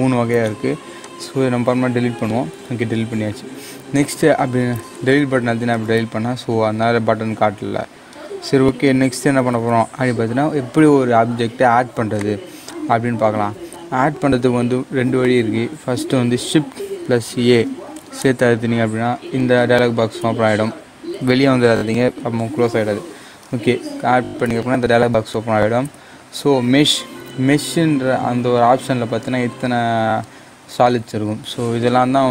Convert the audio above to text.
3 வகையாக இருக்குது. ஸோ நம்ம பர்மனெண்ட் டெலிட் பண்ணுவோம். ஓகே, டெலிட் பண்ணியாச்சு. நெக்ஸ்ட்டு அப்படி டெலிட் பட்டன் அழுத்தினா அப்படி டெலிட் பண்ணால் ஸோ அதனால் பட்டன் காட்டல. சரி, ஓகே. நெக்ஸ்ட் என்ன பண்ண போகிறோம் அப்படி பார்த்தீங்கன்னா எப்படி ஒரு ஆப்ஜெக்டை ஆட் பண்ணுறது அப்படின்னு பார்க்கலாம். ஆட் பண்ணுறதுக்கு வந்து 2 வழி இருக்குது. ஃபஸ்ட்டு வந்து Shift+A சேர்த்து அழுத்தினீங்க அப்படின்னா இந்த டயலாக் பாக்ஸ் ஓப்பன் ஆகிடும். வெளியே வந்து அழுத்திங்க அப்போ க்ளோஸ் ஆகிடாது. ஓகே, ஆட் பண்ணிங்க அப்படின்னா இந்த டயலாக் பாக்ஸ் ஓப்பன் ஆகிடும். ஸோ மெஷ்ன்ற அந்த ஒரு ஆப்ஷனில் பார்த்தீங்கன்னா இத்தனை சாலிட்ஸ் இருக்கும். ஸோ இதெல்லாம் தான்